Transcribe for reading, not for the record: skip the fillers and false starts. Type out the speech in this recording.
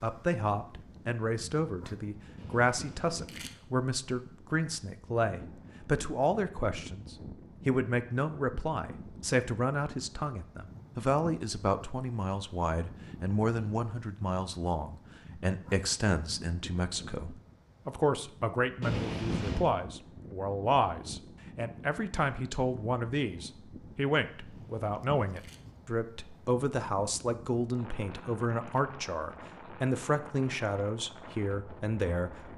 Up they hopped and raced over to the grassy tussock where Mr. Greensnake lay, but to all their questions he would make no reply save to run out his tongue at them. The valley is about 20 miles wide and more than 100 miles long, and extends into Mexico. Of course, a great many of these replies were lies, and every time he told one of these, he winked without knowing it. Dripped over the house like golden paint over an art jar, and the freckling shadows here and there